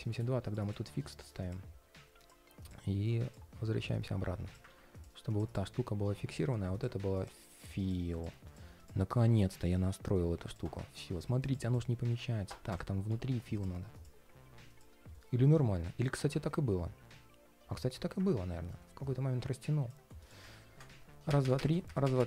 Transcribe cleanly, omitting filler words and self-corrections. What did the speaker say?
72, тогда мы тут fixed ставим. И возвращаемся обратно. Чтобы вот та штука была фиксированная, а вот это было fill. Наконец-то я настроил эту штуку. Все, смотрите, оно ж не помещается. Так, там внутри fill надо. Или нормально. Или, кстати, так и было. А, кстати, так и было, наверное. В какой-то момент растянул. Раз, два, три. Раз, два,